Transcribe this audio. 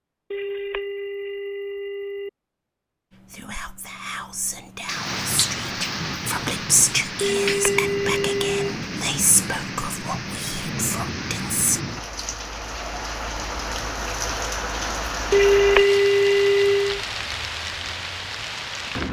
Throughout the house and down the street, from lips to ears and back again, they spoke of what we had frogged and